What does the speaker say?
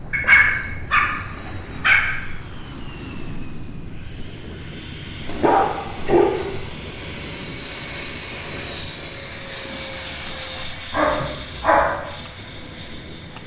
(no speech)